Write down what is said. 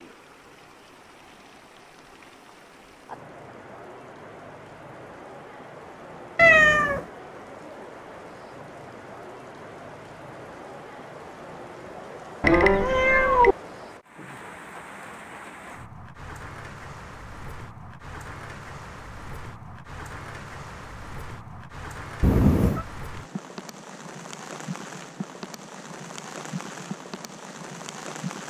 (no speech)